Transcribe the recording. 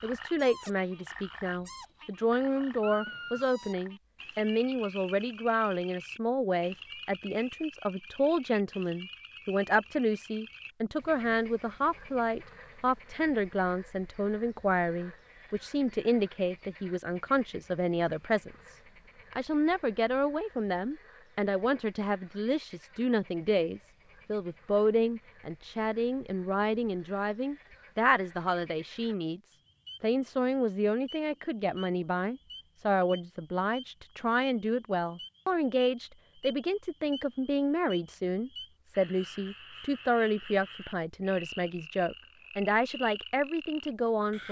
It was too late for Maggie to speak now. The drawing-room door was opening, and Minnie was already growling in a small way at the entrance of a tall gentleman, who went up to Lucy and took her hand with a half-polite, half-tender glance and tone of inquiry, which seemed to indicate that he was unconscious of any other presence. "I shall never get her away from them, and I want her to have delicious do-nothing days, filled with boating and chatting and riding and driving. That is the holiday she needs. Plain sewing was the only thing I could get money by, so I was obliged to try and do it well." "People are engaged. They begin to think of being married soon," said Lucy, too thoroughly preoccupied to notice Maggie's joke. "And I should like everything to go on